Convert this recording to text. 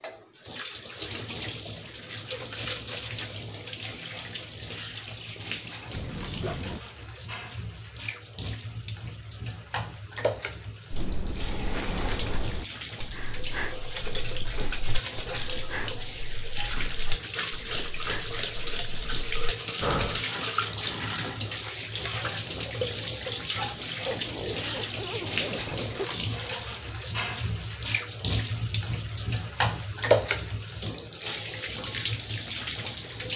(no speech)